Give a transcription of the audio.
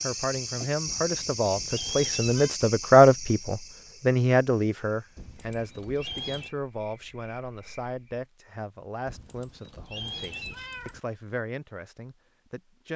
Her parting from him, hardest of all, took place in the midst of a crowd of people. Then he had to leave her, and as the wheels began to revolve, she went out on the side deck to have a last glimpse of the home faces. It makes life very interesting that